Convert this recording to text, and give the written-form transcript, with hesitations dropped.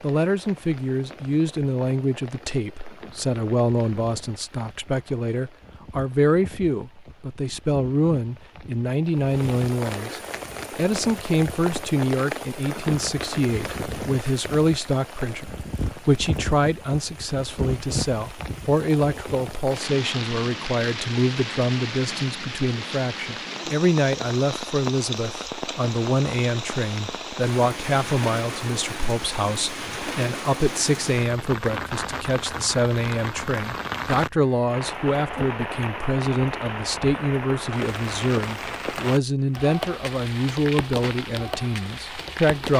The letters and figures used in the language of the tape, said a well-known Boston stock speculator, are very few, but they spell ruin in 99 million ways. Edison came first to New York in 1868 with his early stock printer, which he tried unsuccessfully to sell. 4 electrical pulsations were required to move the drum the distance between the fraction. Every night I left for Elizabeth on the 1 a.m. train, then walked half a mile to Mr. Pope's house, and up at 6 a.m. for breakfast to catch the 7 a.m. train. Dr. Laws, who afterward became president of the State University of Missouri, was an inventor of unusual ability and attainments. Tracked drum